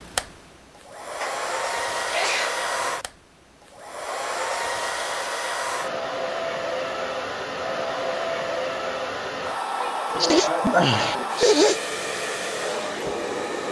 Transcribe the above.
(no speech)